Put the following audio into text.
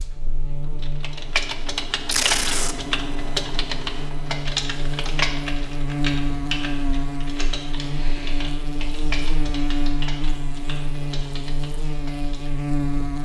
(no speech)